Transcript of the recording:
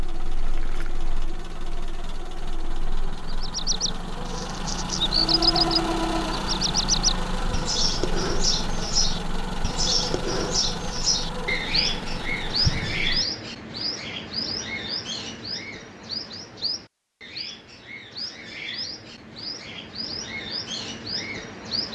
(no speech)